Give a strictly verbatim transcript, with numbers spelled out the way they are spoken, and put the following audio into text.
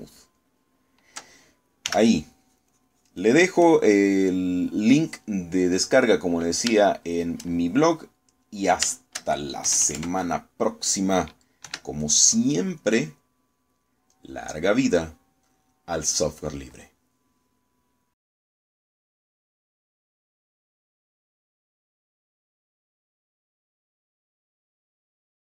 Ahí. Le dejo el link de descarga, como decía, en mi blog. Y hasta la semana próxima. Como siempre, larga vida al software libre.